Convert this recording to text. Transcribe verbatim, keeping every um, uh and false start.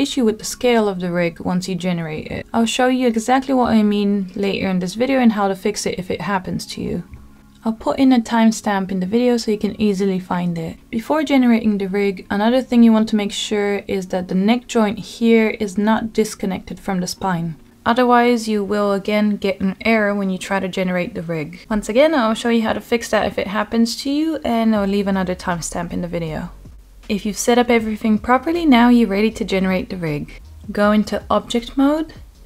issue with the scale of the rig once you generate it. I'll show you exactly what I mean later in this video and how to fix it if it happens to you. I'll put in a timestamp in the video so you can easily find it. Before generating the rig, another thing you want to make sure is that the neck joint here is not disconnected from the spine. Otherwise, you will again get an error when you try to generate the rig. Once again, I'll show you how to fix that if it happens to you, and I'll leave another timestamp in the video. If you've set up everything properly, now you're ready to generate the rig. Go into object mode